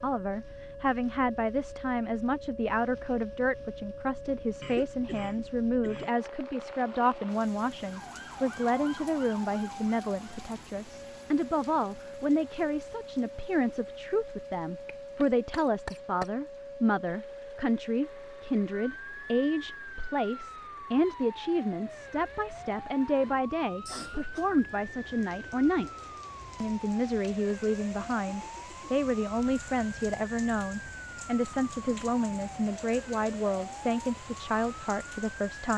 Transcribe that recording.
Oliver, having had by this time as much of the outer coat of dirt which encrusted his face and hands removed as could be scrubbed off in one washing, was led into the room by his benevolent protectress. And above all, when they carry such an appearance of truth with them, for they tell us the father, mother, country, kindred, age, place, and the achievements, step by step and day by day, performed by such a knight or knights. And in misery he was leaving behind, they were the only friends he had ever known, and a sense of his loneliness in the great wide world sank into the child's heart for the first time.